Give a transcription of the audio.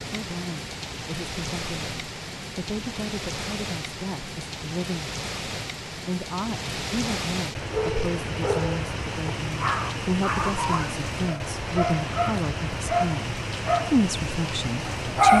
Hold on, it was presented, but they decided that Cardigan's death was living. And I, even I, opposed the desires of the great man, who held the destinies of things within the power of his hand. In this reflection,